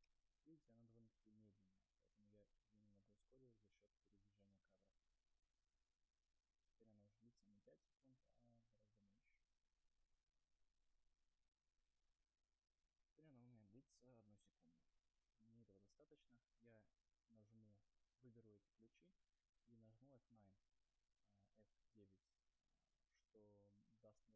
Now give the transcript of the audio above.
Видите, она довольно-таки медленная, поэтому я изменил угол скорости за счет передвижения кадров. Теперь она уже длится не 5 секунд, а гораздо меньше. Теперь она у меня длится 1 секунду. Мне этого достаточно. Я выберу эти ключи и нажму F9, что даст мне